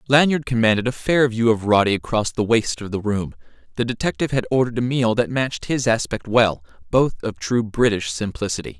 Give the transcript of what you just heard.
Lanyard commanded a fair view of Roddy across the waist of the room. The detective had ordered a meal that matched his aspect well, both of true British simplicity.